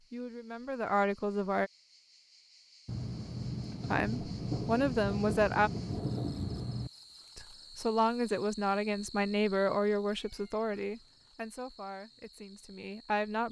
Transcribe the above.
You would remember the articles of our time. One of them was that so long as it was not against my neighbor or your worship's authority. And so far, it seems to me, I have not